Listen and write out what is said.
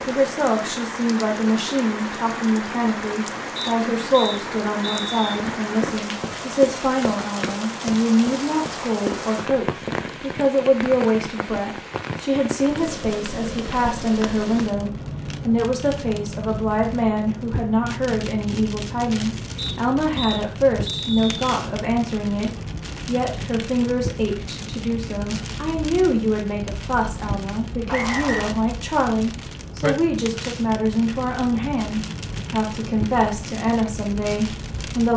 To herself she seemed like a machine, talking mechanically, while her soul stood on one side and listened. "This is final, Alma, and you need not scold or hurt, because it would be a waste of breath." She had seen his face as he passed under her window, and it was the face of a blithe man who had not heard any evil tidings. Alma had at first no thought of answering it, yet her fingers ached to do so. "I knew you would make a fuss, Alma, because you don't like Charlie, so we just took matters into our own hands. Have to confess to Anna someday.